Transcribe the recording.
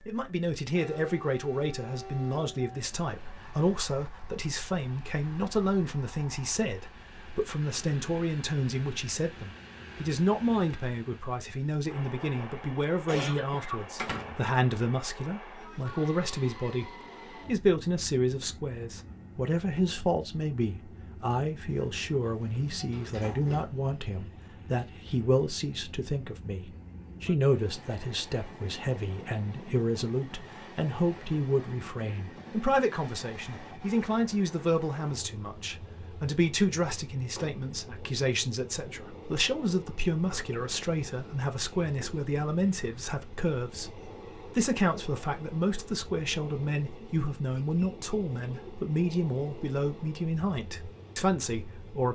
It might be noted here that every great orator has been largely of this type, and also that his fame came not alone from the things he said, but from the stentorian tones in which he said them. He does not mind paying a good price if he knows it in the beginning, but beware of raising it afterwards. The hand of the muscular, like all the rest of his body, is built in a series of squares. Whatever his faults may be, I feel sure when he sees that I do not want him, that he will cease to think of me. She noticed that his step was heavy and irresolute, and hoped he would refrain. In private conversation, he's inclined to use the verbal hammers too much, and to be too drastic in his statements, accusations, etc. The shoulders of the pure muscular are straighter and have a squareness where the alimentives have curves. This accounts for the fact that most of the square-shouldered men you have known were not tall men, but medium or below medium in height. His fancy, or